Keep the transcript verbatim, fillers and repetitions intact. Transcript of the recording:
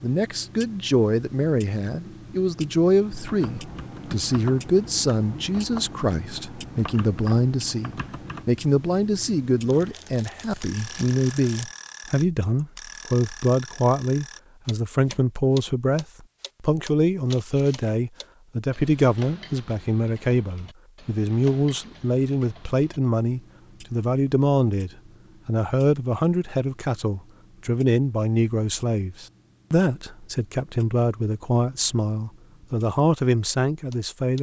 The next good joy that Mary had, it was the joy of three, to see her good Son, Jesus Christ, making the blind to see. Making the blind to see, good Lord, and happy we may be. "Have you done?" quoth Blood quietly, as the Frenchman paused for breath. Punctually on the third day, the Deputy Governor was back in Maracaybo, with his mules laden with plate and money to the value demanded, and a herd of a hundred head of cattle driven in by negro slaves. "That," said Captain Blood with a quiet smile, though the heart of him sank at this failure